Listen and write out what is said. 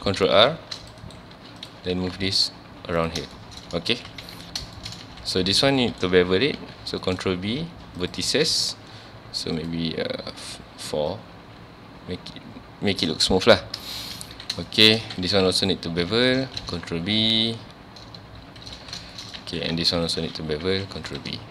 Ctrl R, then move this around here. Okay, so this one need to bevel it, so Ctrl B, vertices, so maybe 4, make it look smooth lah. Okay, this one also need to bevel, Ctrl B. Okay, and this one also need to bevel, Ctrl B.